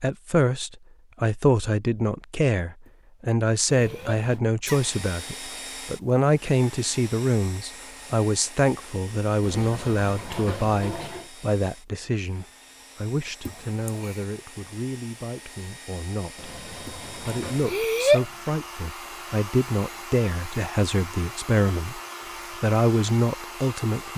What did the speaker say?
At first, I thought I did not care, and I said I had no choice about it. But when I came to see the rooms, I was thankful that I was not allowed to abide by that decision. I wished to know whether it would really bite me or not, but it looked so frightful I did not dare to hazard the experiment. That I was not ultimately